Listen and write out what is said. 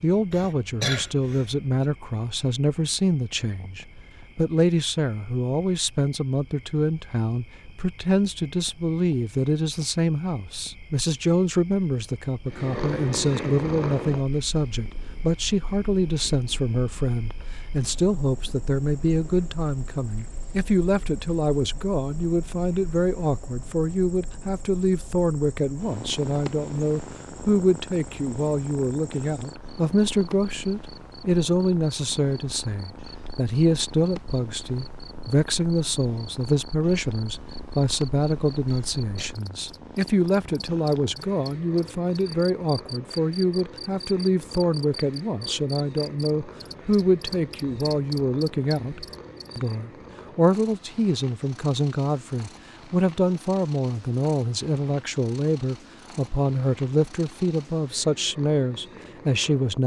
The old dowager who still lives at Manor Cross has never seen the change, but Lady Sarah, who always spends a month or two in town, pretends to disbelieve that it is the same house. Mrs. Jones remembers the Kappa Kappa and says little or nothing on the subject, but she heartily dissents from her friend, and still hopes that there may be a good time coming. If you left it till I was gone, you would find it very awkward, for you would have to leave Thornwick at once, and I don't know who would take you while you were looking out. Of Mr. Groschut, it is only necessary to say that he is still at Pugsty, vexing the souls of his parishioners by sabbatical denunciations. If you left it till I was gone, you would find it very awkward, for you would have to leave Thornwick at once, and I don't know who would take you while you were looking out. Or a little teasing from Cousin Godfrey would have done far more than all his intellectual labor upon her to lift her feet above such snares as she was now